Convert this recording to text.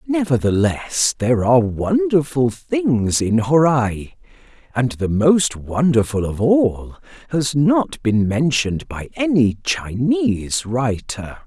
Nevertheless, there are wonderful things in Horai, and the most wonderful of all has not been mentioned by any Chinese writer.